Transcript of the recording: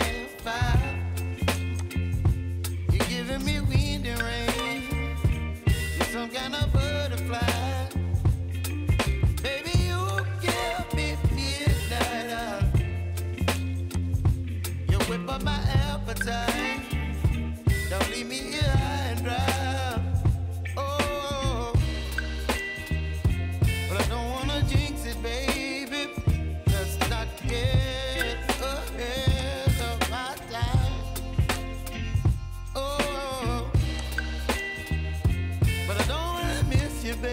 and fire. You're giving me wind and rain. You're some kind of butterfly. Baby, you give me midnight. You whip up my appetite. Don't leave me here high and dry. Oh, but I don't wanna jinx it, baby. Let's not get ahead of my time. Oh, but I don't wanna miss you, baby.